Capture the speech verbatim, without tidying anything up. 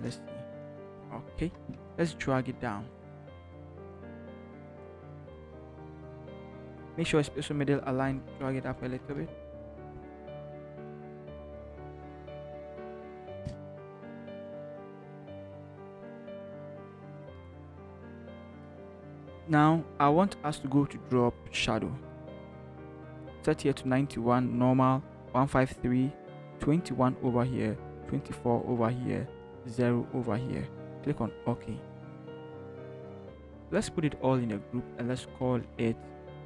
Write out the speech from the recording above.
Let's see. Okay, let's drag it down. Make sure special middle align, drag it up a little bit. Now I want us to go to drop shadow. Set here to ninety-one, normal, one fifty-three, twenty-one over here, twenty-four over here, zero over here. Click on OK. Let's put it all in a group and let's call it